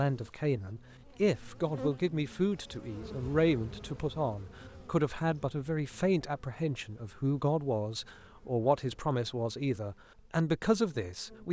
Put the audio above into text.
land of Canaan, if God will give me food to eat and raiment to put on, could have had but a very faint apprehension of who God was, or what his promise was either, and because of this we